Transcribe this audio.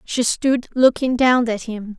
She stood looking down at him.